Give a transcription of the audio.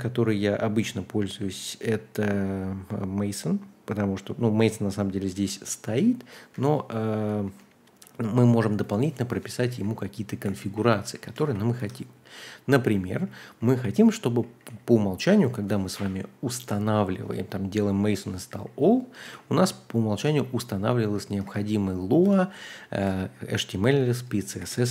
которой я обычно пользуюсь, это Mason, потому что, Mason на самом деле здесь стоит, но мы можем дополнительно прописать ему какие-то конфигурации, которые мы хотим. Например, мы хотим, чтобы по умолчанию, когда мы с вами устанавливаем, делаем Mason install all, у нас по умолчанию устанавливалась необходимая Lua, HTML, CSS